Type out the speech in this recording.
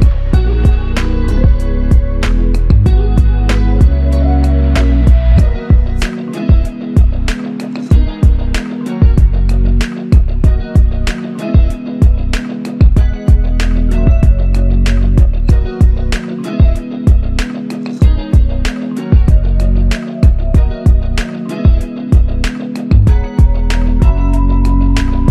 (no speech)